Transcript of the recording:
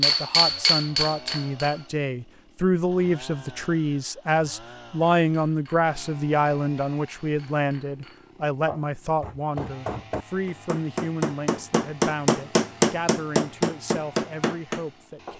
that the hot sun brought to me that day through the leaves of the trees, as, lying on the grass of the island on which we had landed, I let my thought wander, free from the human links that had bound it, gathering to itself every hope that